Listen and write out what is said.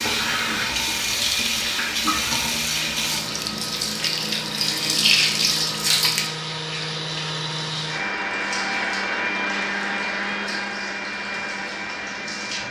(no speech)